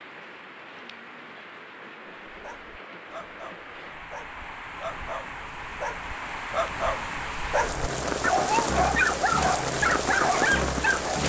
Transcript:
(no speech)